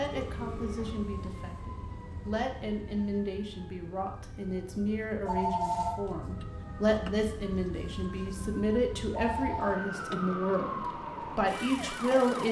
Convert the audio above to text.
Let a composition be defective. Let an emendation be wrought and its mere arrangement performed. Let this emendation be submitted to every artist in the world. By each will